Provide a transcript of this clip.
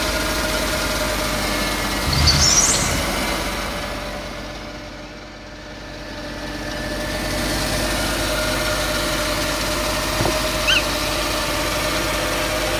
(no speech)